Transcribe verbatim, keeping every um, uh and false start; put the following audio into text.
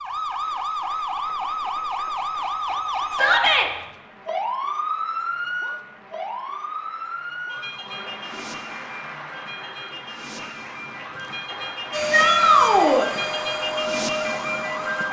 (no speech)